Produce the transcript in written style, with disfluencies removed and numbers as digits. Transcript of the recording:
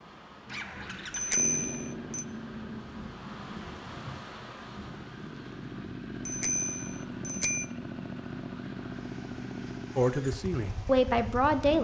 Or to the ceiling. Wait, by broad daylight.